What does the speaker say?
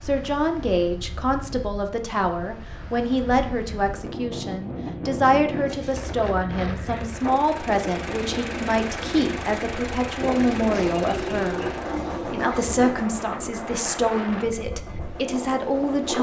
Sir John Gage, Constable of the Tower, when he led her to execution, desired her to bestow on him some small present which he might keep as a perpetual memorial of her. "In other circumstances this stolen visit, it has had all the charm